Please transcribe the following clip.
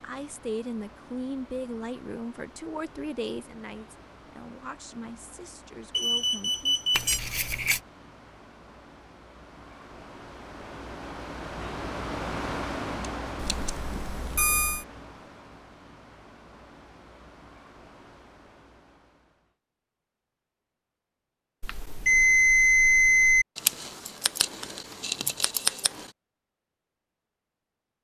I stayed in the clean big light room for 2 or 3 days and nights and watched my sisters grow complete.